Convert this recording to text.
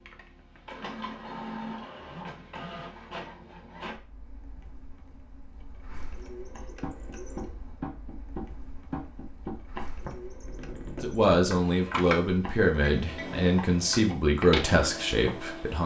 It was only of globe and pyramid, an inconceivably grotesque shape. It hung